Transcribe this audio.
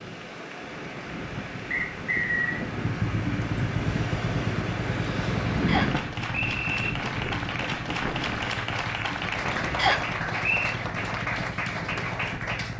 (no speech)